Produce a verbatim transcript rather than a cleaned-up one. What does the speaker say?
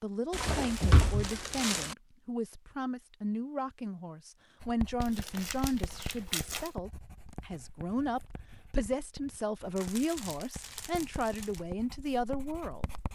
The little plaintiff or defendant who was promised a new rocking horse when jaundice and jaundice should be settled has grown up, possessed himself of a real horse, and trotted away into the other world.